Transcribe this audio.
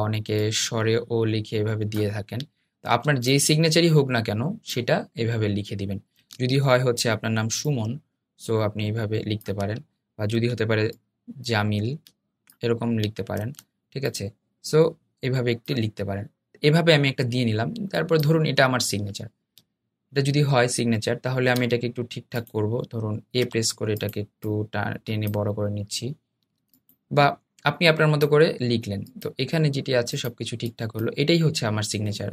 অনেকে স্বরে ও লিখে এভাবে দিয়ে থাকেন। তো আপনার যে সিগনেচারই হোক না কেন সেটা এভাবে লিখে দিবেন। যদি হয় হচ্ছে আপনার নাম সুমন, সো আপনি এইভাবে লিখতে পারেন, বা যদি হতে পারে জামিল, এরকম লিখতে পারেন। ঠিক আছে, সো এভাবে একটি লিখতে পারেন। এভাবে আমি একটা দিয়ে নিলাম। তারপর ধরুন এটা আমার সিগনেচার, এটা যদি হয় সিগনেচার তাহলে আমি এটাকে একটু ঠিকঠাক করব। ধরুন এ প্রেস করে এটাকে একটু টেনে বড় করে নিচ্ছি, বা আপনি আপনার মতো করে লিখলেন। তো এখানে যেটি আছে সব কিছু ঠিকঠাক হলো, এটাই হচ্ছে আমার সিগনেচার।